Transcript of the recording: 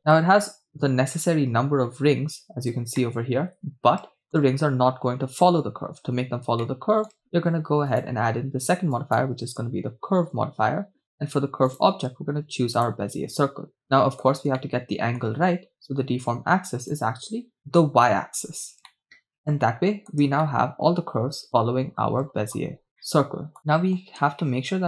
Now it has the necessary number of rings, as you can see over here, but the rings are not going to follow the curve. To make them follow the curve, you're going to go ahead and add in the second modifier, which is going to be the curve modifier. And for the curve object, we're going to choose our Bezier circle. Now, of course, we have to get the angle right. So the deformed axis is actually the y-axis. And that way, we now have all the curves following our Bezier circle. Now we have to make sure that